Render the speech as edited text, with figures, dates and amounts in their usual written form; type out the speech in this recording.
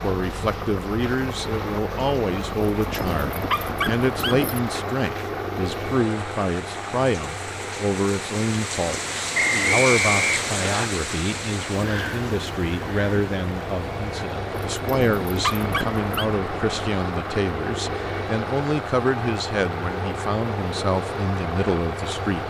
For reflective readers, it will always hold a charm, and its latent strength is proved by its triumph over its own faults. Auerbach's biography is one of industry rather than of incident. The squire was seen coming out of Christian the tailor's, and only covered his head when he found himself in the middle of the street.